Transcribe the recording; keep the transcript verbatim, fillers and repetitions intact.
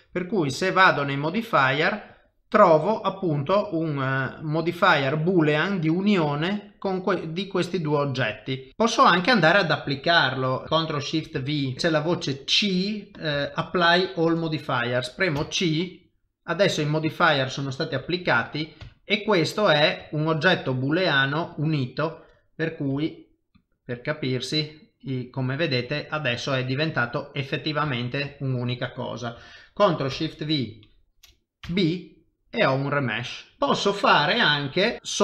Per cui se vado nei modifier trovo appunto un uh, modifier boolean di unione con que di questi due oggetti. Posso anche andare ad applicarlo, control shift V, c'è la voce C, eh, apply all modifiers, premo C, adesso i modifier sono stati applicati e questo è un oggetto booleano unito, per cui per capirsi, come vedete adesso è diventato effettivamente un'unica cosa. control shift V, B, e ho un remesh. Posso fare anche